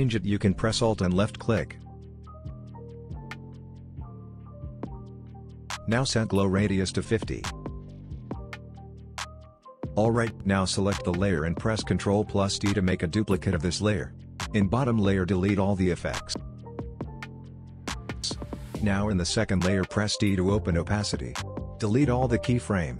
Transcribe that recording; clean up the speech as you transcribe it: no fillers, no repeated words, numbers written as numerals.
change it, you can press Alt and left click. Now set glow radius to 50. Alright, now select the layer and press Ctrl+D to make a duplicate of this layer. In bottom layer delete all the effects. Now in the second layer press D to open opacity. Delete all the keyframe.